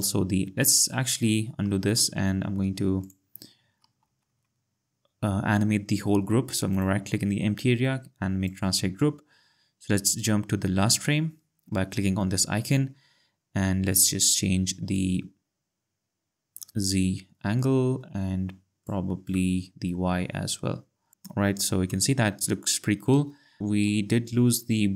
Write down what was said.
So let's actually undo this, and I'm going to animate the whole group. So I'm going to right click in the empty area, animate transect group. So let's jump to the last frame by clicking on this icon, and let's just change the Z angle and probably the Y as well. All right, so we can see that it looks pretty cool. We did lose the